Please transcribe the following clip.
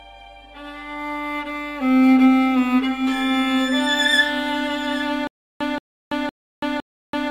(no speech)